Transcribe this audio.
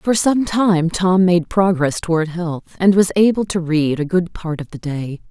For some time, Tom made progress toward health and was able to read a good part of the day.